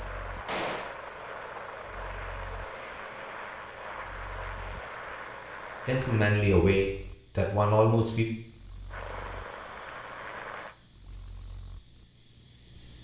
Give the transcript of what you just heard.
Gentlemanly a way that one almost feels